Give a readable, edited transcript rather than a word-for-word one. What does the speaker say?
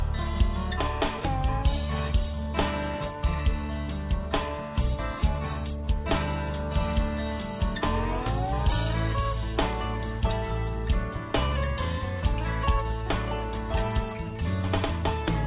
(no speech)